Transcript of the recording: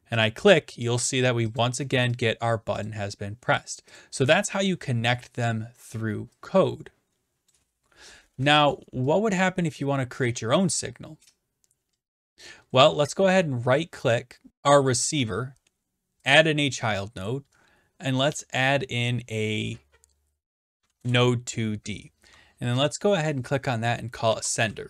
and I click, you'll see that we once again get our button has been pressed. So that's how you connect them through code. Now, what would happen if you want to create your own signal? Well, let's go ahead and right click our receiver, add in a child node, and let's add in a node 2D. And then let's go ahead and click on that and call it sender.